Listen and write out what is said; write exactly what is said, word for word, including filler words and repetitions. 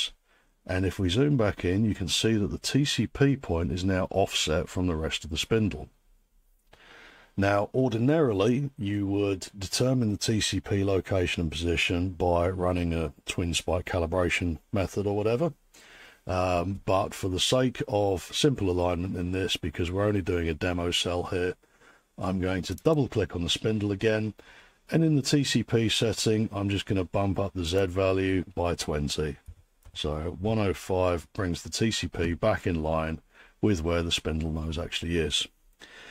And if we zoom back in, you can see that the T C P point is now offset from the rest of the spindle. Now, ordinarily, you would determine the T C P location and position by running a twin spike calibration method or whatever. Um, but for the sake of simple alignment in this, because we're only doing a demo cell here, I'm going to double click on the spindle again, and in the T C P setting, I'm just going to bump up the Z value by twenty. So one oh five brings the T C P back in line with where the spindle nose actually is.